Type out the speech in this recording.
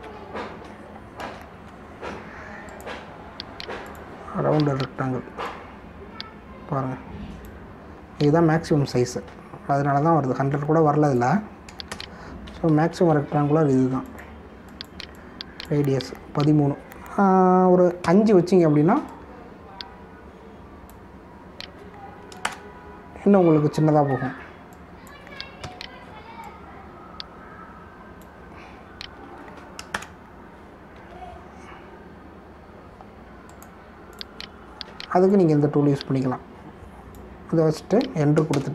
Around rectangle பாருங்கள், இதுதான் maximum size. அதனால தான் வருது, 100 கூட வரல இதில். ஸோ மேக்ஸிமம் ரெக்டாங்குலர் இது தான். ரேடியஸ் 13, ஒரு 5 வச்சிங்க அப்படின்னா இன்னும் உங்களுக்கு சின்னதாக போகும். அதுக்கு நீங்கள் இந்த டூல் யூஸ் பண்ணிக்கலாம். அதை வச்சுட்டு என்ட்ரு கொடுத்துட்டு